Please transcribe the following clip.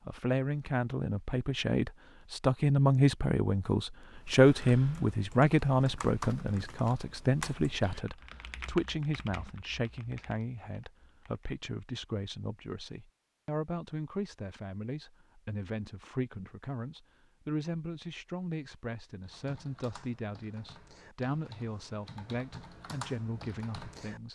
A flaring candle in a paper shade, stuck in among his periwinkles, showed him with his ragged harness broken and his cart extensively shattered, twitching his mouth and shaking his hanging head, a picture of disgrace and obduracy. They are about to increase their families, an event of frequent recurrence. The resemblance is strongly expressed in a certain dusty dowdiness, down-at-heel self-neglect, and general giving up of things.